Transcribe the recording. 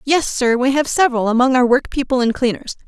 Yes, sir, we have several among our work people and cleaners.